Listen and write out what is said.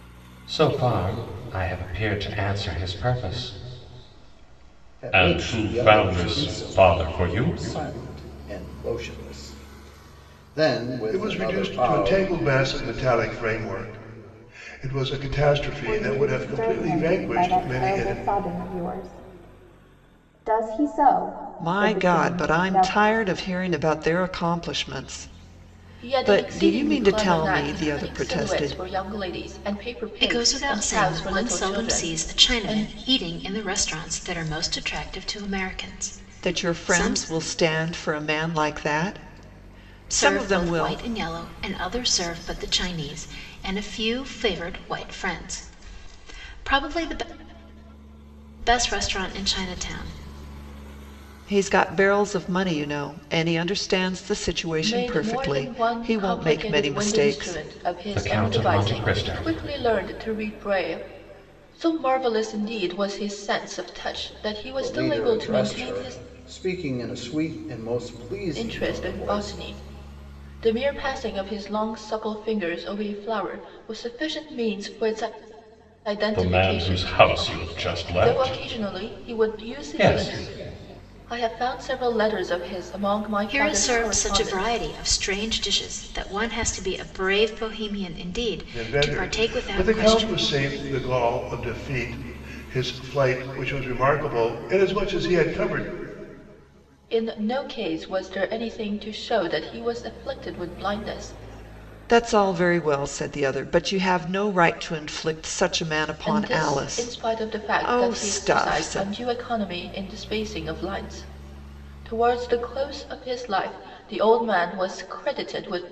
So far, I have appeared to answer his purpose. And who found this, Father, for you? Silent and motionless. Then, it was reduced to a tangled mass of metallic framework. It was a catastrophe that would have completely vanquished many hidden. Does he so? My God, but I'm tired of hearing about their accomplishments. But do you mean to tell me, the other protested, it goes without saying that one seldom sees a Chinaman eating in the restaurants that are most attractive to Americans. That your friends will stand for a man like that? Some of them will. White and yellow, and others serve but the Chinese, and a few favored white friends. Probably the best restaurant in Chinatown. He's got barrels of money, you know, and he understands the situation perfectly. He won't make many mistakes. The Count of Monte Cristo quickly learned to read Braille. So marvelous indeed was his sense of touch that he was still able to maintain his speaking in a sweet and most pleasing interest in botany. The mere passing of his long, supple fingers over a flower was sufficient means for its identification. The man whose house you have just left. Though occasionally he would use his lips. I have found several letters of his among my Here is served such a variety of strange dishes that one has to be a brave Bohemian indeed to partake without question. But the Count was saved the gall of defeat, his flight, which was remarkable, inasmuch as he had covered. In no case was there anything to show that he was afflicted with blindness. That's all very well, said the other, but you have no right to inflict such a man upon Alice. In spite of the fact that he exercised undue economy in the spacing of lines. Towards the close of his life, the old man was credited with